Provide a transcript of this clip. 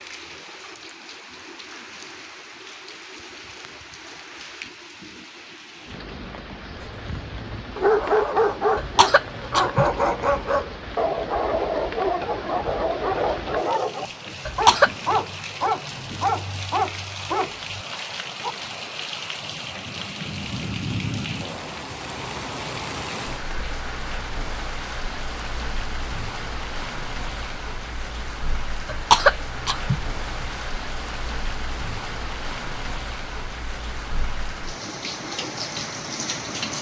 (no speech)